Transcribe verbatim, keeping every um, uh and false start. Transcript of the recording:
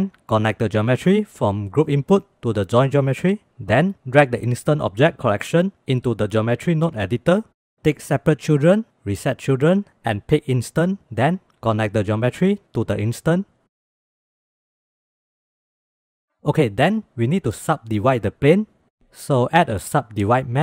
Connect the geometry from group input to the join geometry. Then drag the instant object collection into the geometry node editor. Take separate children, reset children, and pick instant. Then connect the geometry to the instant. Okay, then we need to subdivide the plane. So add a subdivide map.